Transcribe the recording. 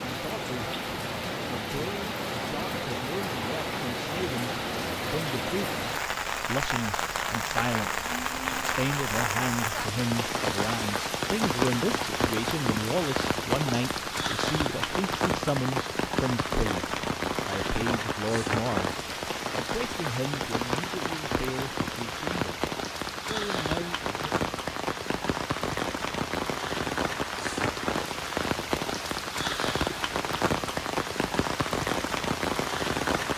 Trotzdem, okay, starke Person, ja, concealing from the truth, blushing and silent, extended her hand to him of land. Things were in this situation when Wallace, one night, received a hasty summons from Craig by a page of Lord Mar, requesting him to immediately repair to his kingdom.